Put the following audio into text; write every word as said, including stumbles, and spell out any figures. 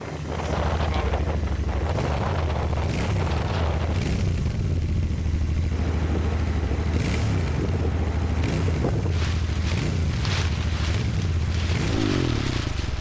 (no speech)